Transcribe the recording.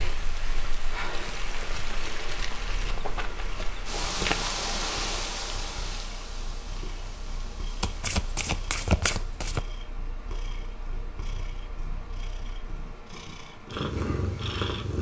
(no speech)